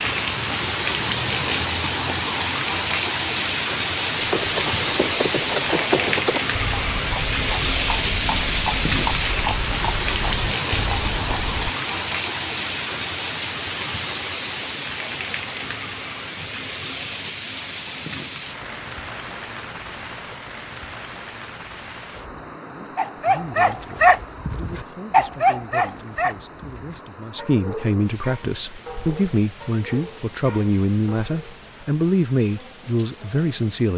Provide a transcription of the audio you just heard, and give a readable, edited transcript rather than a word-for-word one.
It would hold the struggling body in place till the rest of my scheme came into practice. Forgive me, won't you, for troubling you in the matter, and believe me, yours very sincerely,